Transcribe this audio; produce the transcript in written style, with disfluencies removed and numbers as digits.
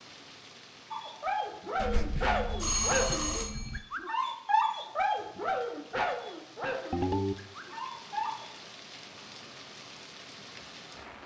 (no speech)